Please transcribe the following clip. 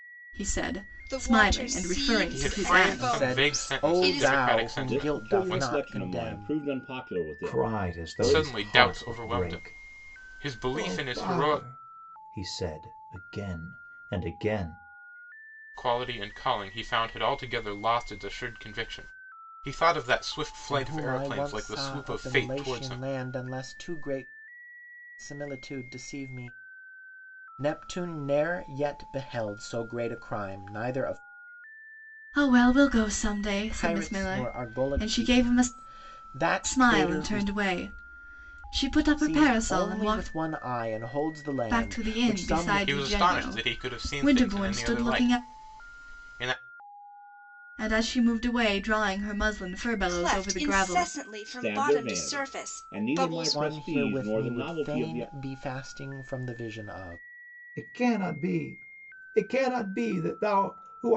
he said, smiling and referring to his aunt. "O thou whom guilt doth not condemn," cried as though suddenly doubts overwhelmed him. His belief in his heroic, he said again and again, quality and calling he found had altogether lost its assured conviction. He thought of that swift flight of aeroplanes like the swoop of fate towards him. Land unless too great similitude deceive me. Neptune ne'er yet beheld so great a crime, neither of... "Oh, well, we'll go some day," said Miss Miller, and she gave him a smile and turned away. She put up her parasol and walked with one eye and holds the land back to the inn beside Eugenio. He was astonished that he could have seen Winterbourne stood looking at... And as she moved away, drawing her muslin furbelows over the gravel, incessantly from bottom to surface, and neither my prestige nor the novelty of the... be fasting from the vision of... It cannot be that thou, who